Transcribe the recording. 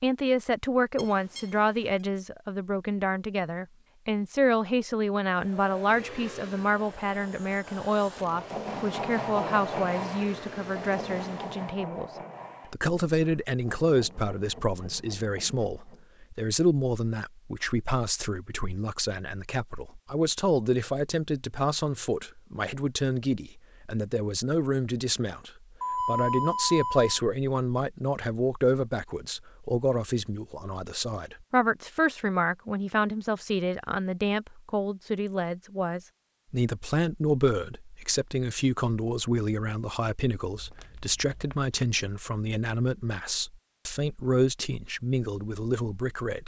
Anthea set to work at once to draw the edges of the broken darn together, and Cyril hastily went out and bought a large piece of the marble-patterned American oilcloth which careful housewives use to cover dressers and kitchen tables. The cultivated and enclosed part of this province is very small. There is little more than that which we passed through between Luxan and the capital. I was told that if I attempted to pass on foot, my head would turn giddy, and that there was no room to dismount. But I did not see a place where anyone might not have walked over backwards or got off his mule on either side. Robert's first remark, when he found himself seated on the damp, cold, sooty leads, was, "Neither plant nor bird, excepting a few condors wheeling around the higher pinnacles, distracted my attention from the inanimate mass. A faint rose tinge mingled with a little brick red